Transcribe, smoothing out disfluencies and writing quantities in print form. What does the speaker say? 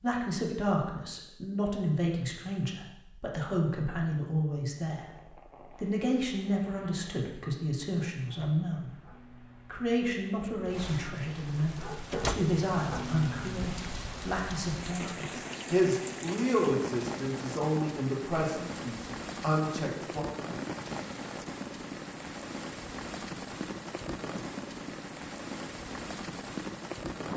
Blackness of darkness, not an invading stranger, but the home companion always there. The negation never understood because the assertion was unknown. Creation not a raisin treasure to remember, but to his eye uncreated. Blackness of darkness. His real existence is only in the present, unchecked footprint.